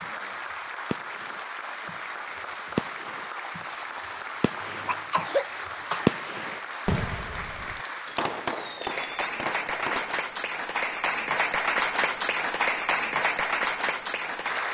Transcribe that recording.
(no speech)